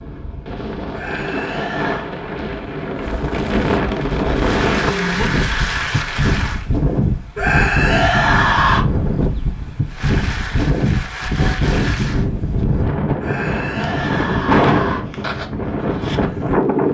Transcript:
(no speech)